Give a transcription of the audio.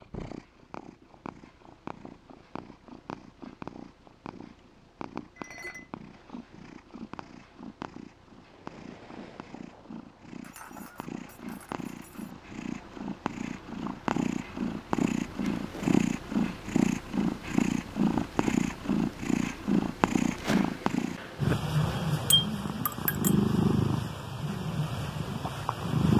(no speech)